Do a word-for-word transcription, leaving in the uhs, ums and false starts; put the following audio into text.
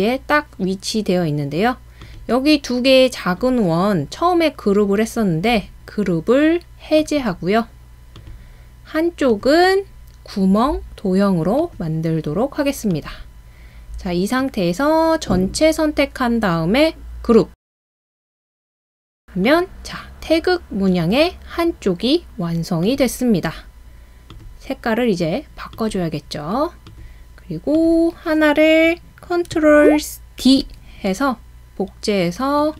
딱 위치되어 있는데요. 여기 두 개의 작은 원 처음에 그룹을 했었는데 그룹을 해제하고요. 한쪽은 구멍 도형으로 만들도록 하겠습니다. 자, 이 상태에서 전체 선택한 다음에 그룹 하면 자, 태극 문양의 한쪽이 완성이 됐습니다. 색깔을 이제 바꿔줘야겠죠. 그리고 하나를 컨트롤 디 해서 복제해서